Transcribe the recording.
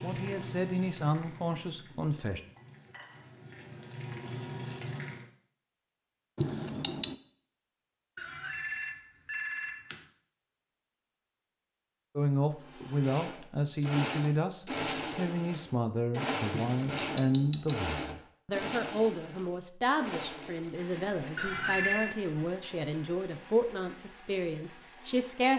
What he has said in his unconscious confession. Going off without, as he usually does, telling his mother, the wife, and the widow. Her older, her more established friend Isabella, whose fidelity and worth she had enjoyed a fortnight's experience, she scarce